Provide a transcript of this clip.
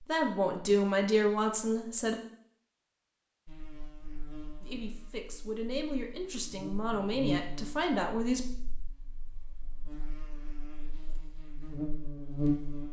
"That won't do, my dear Watson," said Holmes. "The 80 fix would enable your interesting monomaniac to find out where these